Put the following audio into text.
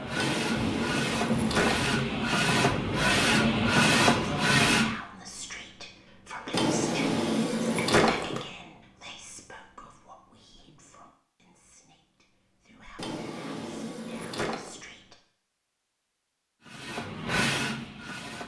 the street from Leicester. Again, they spoke of what we hid from and sneaked throughout the house down the street.